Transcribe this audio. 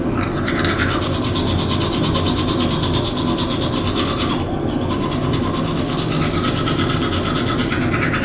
(no speech)